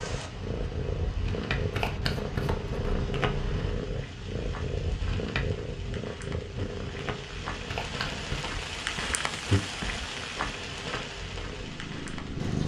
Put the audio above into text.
(no speech)